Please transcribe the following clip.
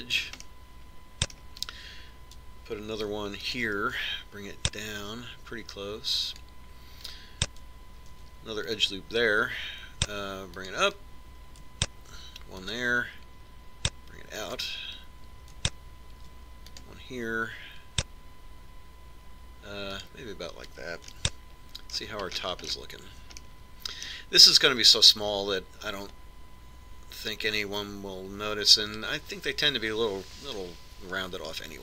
Put another one here, bring it down pretty close. Another edge loop there, bring it up. One there, bring it out. One here, maybe about like that. See how our top is looking. This is going to be so small that I don't think anyone will notice, and I think they tend to be a little rounded off anyway.